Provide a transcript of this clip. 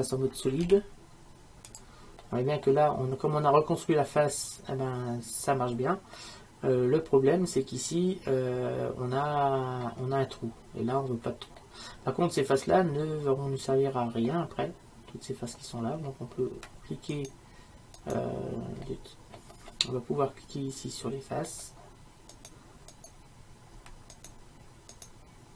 Sur notre solide. On voit bien que là, comme on a reconstruit la face, eh ben, ça marche bien. Le problème, c'est qu'ici, on a un trou. Et là, on ne veut pas de trou. Par contre, ces faces-là ne vont nous servir à rien après. Toutes ces faces qui sont là. Donc, on peut cliquer. On va pouvoir cliquer ici sur les faces.